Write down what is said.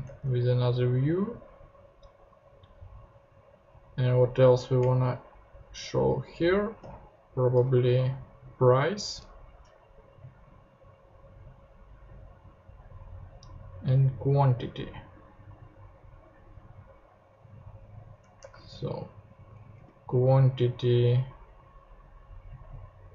with another view. And what else we wanna show here? Probably price and quantity. So quantity